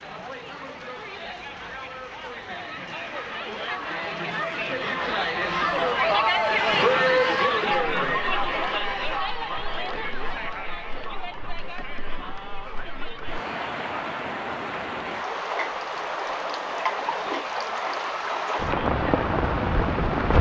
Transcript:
(no speech)